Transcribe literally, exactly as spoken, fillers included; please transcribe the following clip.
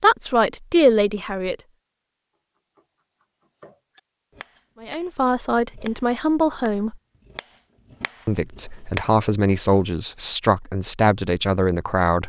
That's right, dear Lady Harriet. My own fireside, into my humble home. Convicts and half as many soldiers struck and stabbed at each other in the crowd.